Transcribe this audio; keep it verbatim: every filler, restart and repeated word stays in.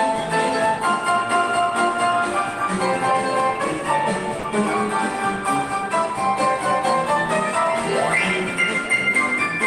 (no speech)